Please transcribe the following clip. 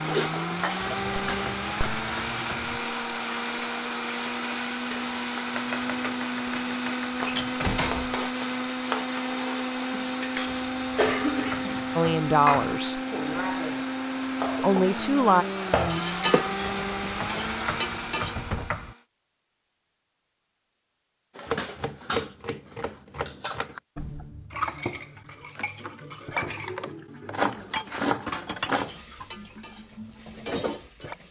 $1 million. Only 2 lines.